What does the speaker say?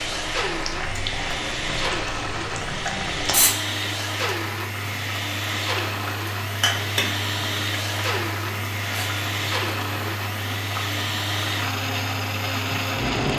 (no speech)